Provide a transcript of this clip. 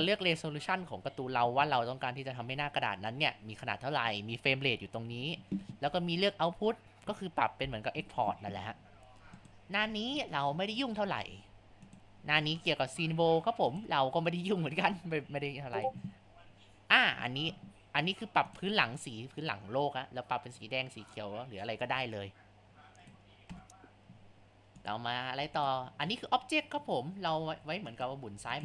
เลือก resolution ของการ์ตูนเราว่าเราต้องการที่จะทำให้หน้ากระดาษนั้นเนี่ยมีขนาดเท่าไหร่มีเฟรมเรทอยู่ตรงนี้แล้วก็มีเลือก output ก็คือปรับเป็นเหมือนกับ export นั่นแหละฮะหน้านี้เราไม่ได้ยุ่งเท่าไหร่หน้านี้เกี่ยวกับ symbol ครับผมเราก็ไม่ได้ยุ่งเหมือนกันไม่ได้เท่าไหร่อันนี้คือปรับพื้นหลังสีพื้นหลังโลกอะแล้วปรับเป็นสีแดงสีเขียวหรืออะไรก็ได้เลยเรามาอะไรต่ออันนี้คือ object ครับผมเราไว้เหมือนกับหมุนซ้าย